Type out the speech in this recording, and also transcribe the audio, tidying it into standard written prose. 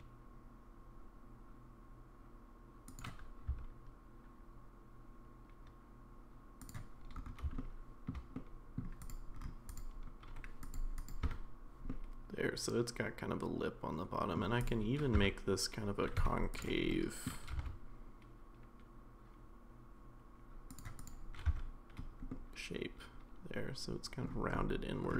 There, so it's got kind of a lip on the bottom, and I can even make this kind of a concave. Shape there, so it's kind of rounded inward.